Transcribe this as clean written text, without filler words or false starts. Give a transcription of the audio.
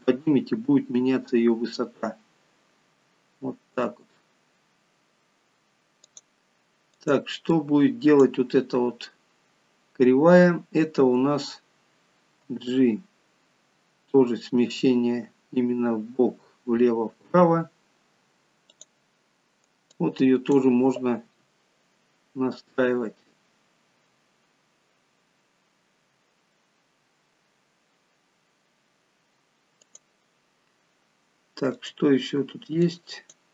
поднимете, будет меняться ее высота. Вот так вот. Так, что будет делать вот эта вот кривая? Это у нас G. Тоже смещение именно в бок, влево-вправо. Вот ее тоже можно настраивать. Так, что еще тут есть?